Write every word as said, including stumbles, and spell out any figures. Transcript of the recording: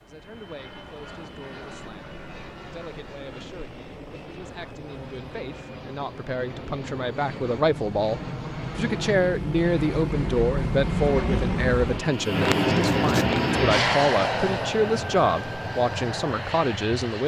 As I turned away, he closed his door with a slam, a delicate way of assuring me that he was acting in good faith and not preparing to puncture my back with a rifle ball. He took a chair near the open door and bent forward with an air of attention that was just fine. It's what I'd call a pretty cheerless job, watching summer cottages in the